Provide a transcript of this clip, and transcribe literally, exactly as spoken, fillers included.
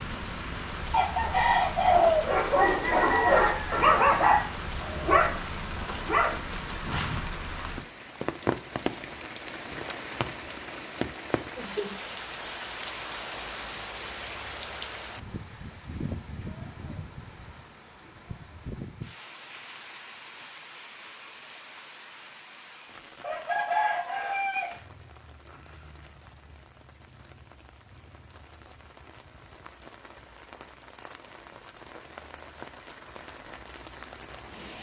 (no speech)